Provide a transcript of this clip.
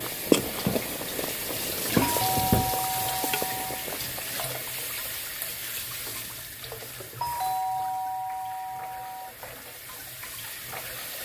(no speech)